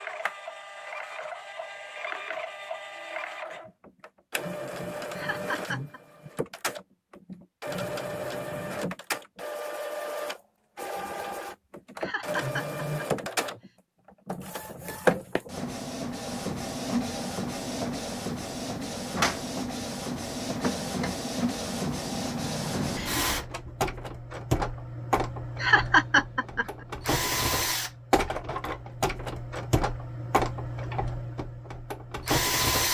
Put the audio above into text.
(no speech)